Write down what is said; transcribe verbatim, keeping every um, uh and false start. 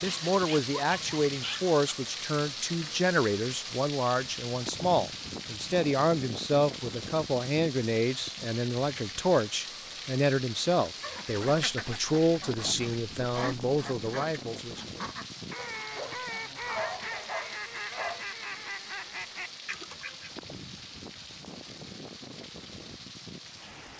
This motor was the actuating force which turned two generators, one large and one small. Instead, he armed himself with a couple of hand grenades and an electric torch and entered himself. They rushed a patrol to the scene and found both of the rifles which